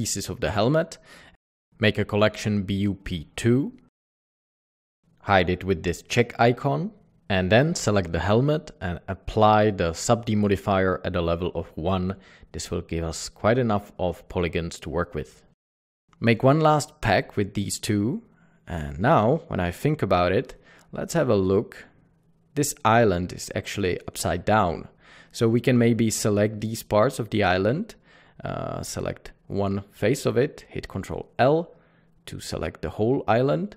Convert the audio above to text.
pieces of the helmet, make a collection BUP2, hide it with this check icon, and then select the helmet and apply the sub-D modifier at a level of 1. This will give us quite enough of polygons to work with. Make one last pack with these two, and now when I think about it, let's have a look. This island is actually upside down, so we can maybe select these parts of the island, select one face of it, hit Ctrl L to select the whole island,